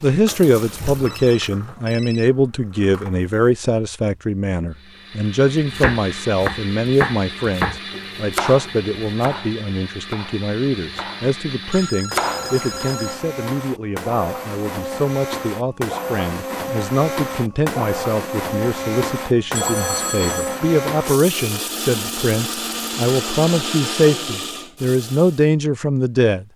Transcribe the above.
The history of its publication I am enabled to give in a very satisfactory manner, and judging from myself and many of my friends, I trust that it will not be uninteresting to my readers. As to the printing, if it can be set immediately about, I will be so much the author's friend as not to content myself with mere solicitations in his favor. "Be of apparitions," said the prince, "I will promise you safety. There is no danger from the dead.